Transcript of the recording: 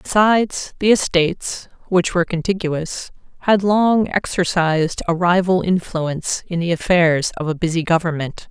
Besides, the estates, which were contiguous, had long exercised a rival influence in the affairs of a busy government,